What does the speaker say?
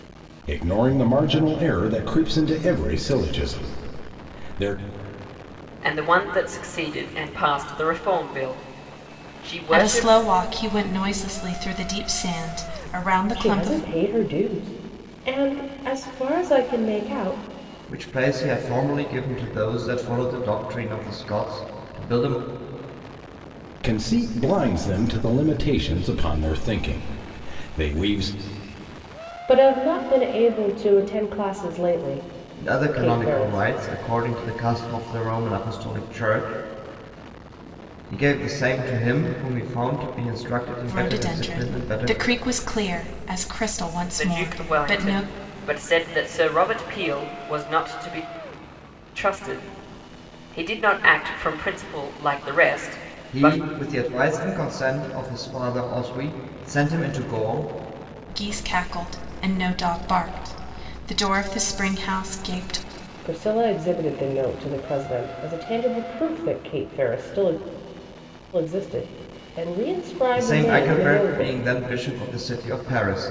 ignoring the marginal error that creeps into every syllogism. And the one that succeeded and passed the Reform Bill. At a slow walk, he went noiselessly through the deep sand, around the clump of... She hasn't paid her dues. And, as far as I can make out... Which place he had formerly given to those that followed the doctrine of the Scots, to build them... Conceit blinds them to the limitations upon their thinking. They weave... But I've not been able to attend classes lately. The other canonical rites, according to the custom of the Roman Apostolic Church, he gave the same to him whom he found to be instructed in better discipline and better... The creek was clear as crystal once more, but said that Sir Robert Peel was not to be trusted. He did not act from principle like the rest. He, with the advice and consent of his father Oswy, sent him into Gaul. Geese cackled, and no dog barked. The door of the spring house gaped. Priscilla exhibited the note to the president as a tangible proof that Kate Ferris still existed, and reinscribed the name. Saint Agilbert being then bishop of the city of Paris.